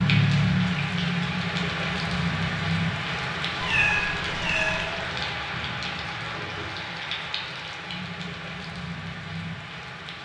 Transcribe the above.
(no speech)